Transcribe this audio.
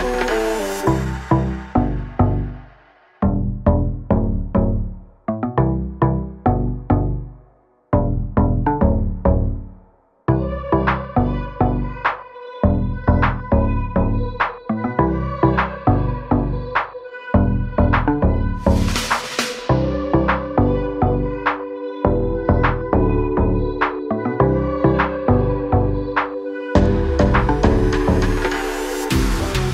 (no speech)